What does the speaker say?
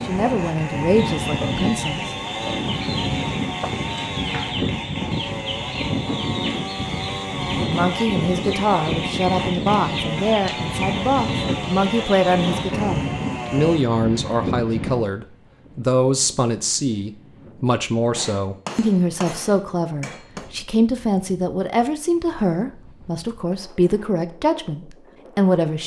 She never went into rages like a princess. Monkey and his guitar were shut up in the box, and there, inside the box, Monkey played on his guitar. Mill yarns are highly colored. Those spun at sea, much more so. Thinking herself so clever, she came to fancy that whatever seemed to her must, of course, be the correct judgment, and whatever